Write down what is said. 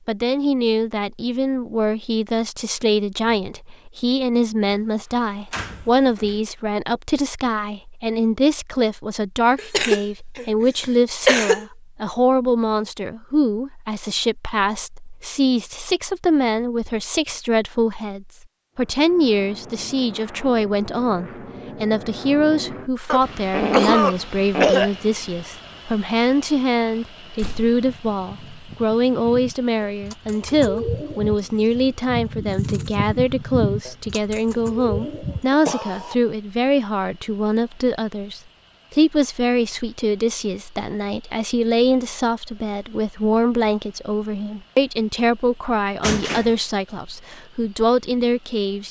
But then he knew that even were he thus to slay the giant, he and his men must die. One of these ran up to the sky, and in this cliff was a dark cave in which lived Scylla, a horrible monster who, as the ship passed, seized 6 of the men with her 6 dreadful heads. For 10 years the siege of Troy went on, and of the heroes who fought there none was braver than Odysseus. From hand to hand they threw the ball, growing always the merrier, until, when it was nearly time for them to gather the clothes together and go home, Nausicaa threw it very hard to one of the others. Sleep was very sweet to Odysseus that night as he lay in the soft bed with warm blankets over him. A great and terrible cry on the other Cyclops, who dwelt in their caves,